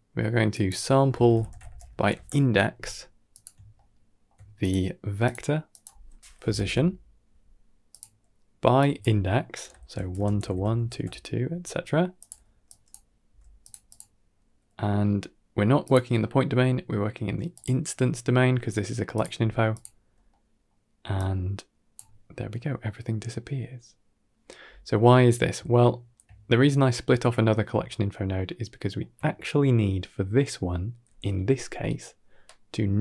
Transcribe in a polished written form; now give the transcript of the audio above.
we are going to sample by index the vector position by index, so 1 to 1, 2 to 2, etc. And we're not working in the point domain, we're working in the instance domain because this is a collection info. And there we go, everything disappears. So why is this? Well, the reason I split off another collection info node is because we actually need for this one, in this case, to